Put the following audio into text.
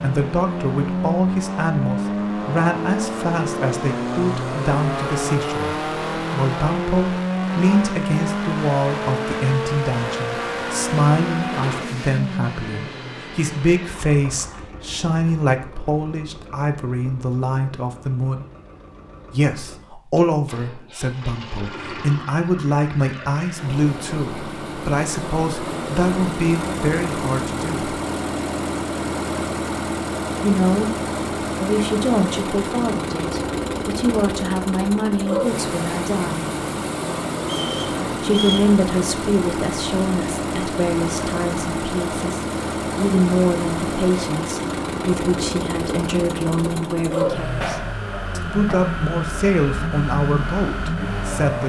and the doctor with all his animals ran as fast as they could down to the seashore, while Bumpo leaned against the wall of the empty dungeon, smiling at them happily, his big face shining like polished ivory in the light of the moon. "Yes, all over," said Bumpo, "and I would like my eyes blue too, but I suppose that would be very hard to do." "You know, or if you don't, your poor father did, but you ought to have my money and goods when I die." She remembered her spirit as shown us at various times and places, even more than the patience with which she had endured long and weary cares. "Put up more sails on our boat," said the